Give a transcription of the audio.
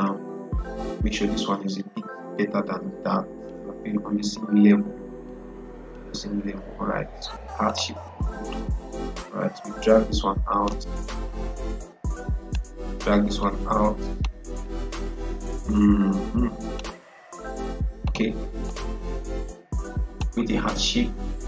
make sure this one is a bit better than that. On the same level. Alright, so heart shape. Alright, we drag this one out. Okay, with the heart shape,